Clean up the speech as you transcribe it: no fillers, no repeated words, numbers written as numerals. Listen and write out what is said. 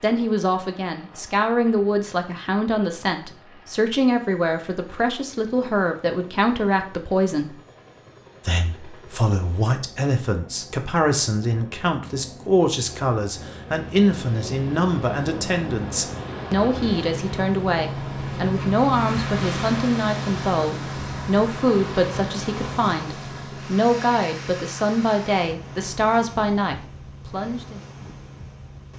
Then he was off again, scouring the woods like a hound on the scent, searching everywhere for the precious little herb that would counteract the poison. Then follow white elephants, caparisoned in countless gorgeous colours, and infinite in number and attendants. No heed as he turned away, and with no arms but his hunting knife and bow, no food but such as he could find, no guide but the sun by day, the stars by night, plunged into